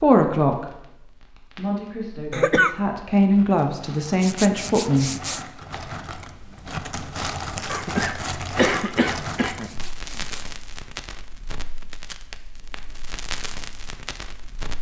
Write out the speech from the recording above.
4 o'clock. Monte Cristo gave his hat, cane and gloves to the same French footman.